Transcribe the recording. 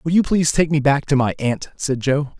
"Will you please take me back to my aunt?" said Joe.